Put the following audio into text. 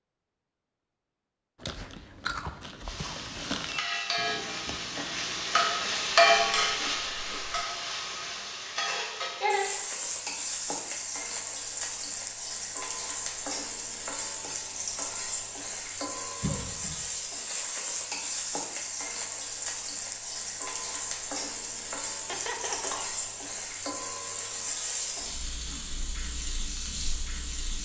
You're done.